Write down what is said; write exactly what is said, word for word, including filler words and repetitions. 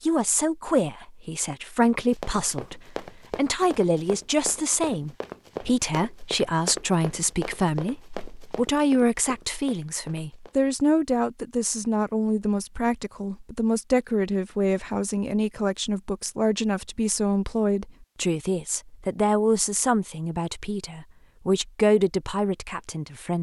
"You are so queer," he said, frankly puzzled. "And Tiger Lily is just the same." "Peter," she asked, trying to speak firmly, "what are your exact feelings for me?" There is no doubt that this is not only the most practical, but the most decorative way of housing any collection of books large enough to be so employed. Truth is that there was something about Peter which goaded the pirate captain to frenzy.